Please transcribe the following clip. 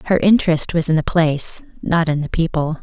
Her interest was in the place, not in the people.